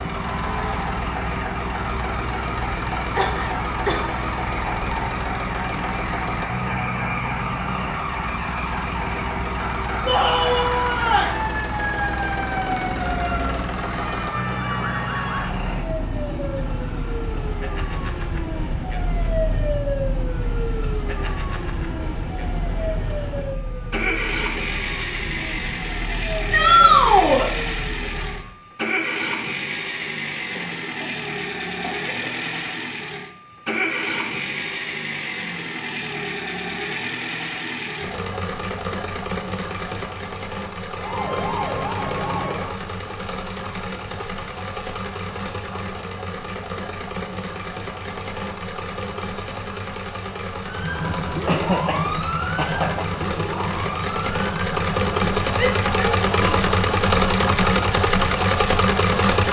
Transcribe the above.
(no speech)